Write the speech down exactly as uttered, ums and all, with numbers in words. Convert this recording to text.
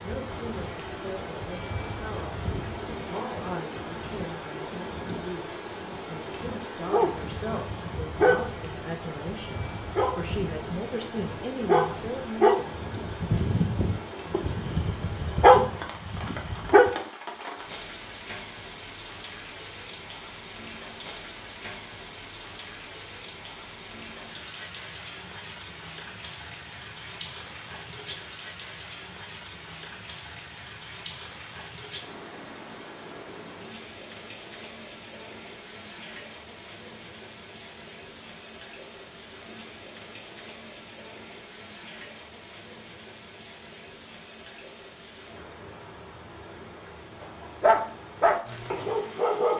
For she had never seen anyone so handsome.